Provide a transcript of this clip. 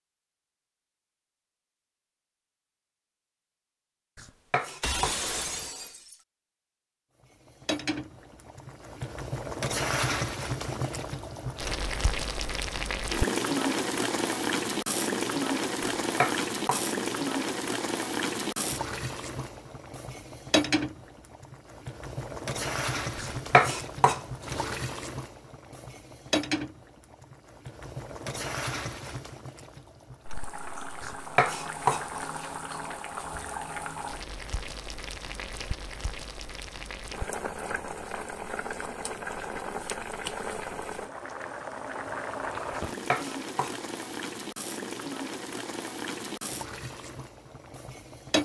(no speech)